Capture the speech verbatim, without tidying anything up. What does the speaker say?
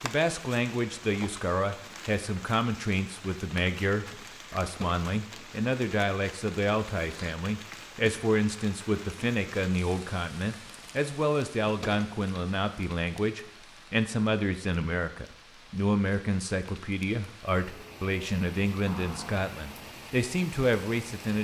The Basque language, the Euskara, has some common traits with the Magyar, Osmanli, and other dialects of the Altai family, as for instance with the Finnic on the Old Continent, as well as the Algonquin Lenape language, and some others in America. New American Encyclopedia, Art, Relation of England and Scotland. They seem to have race affinity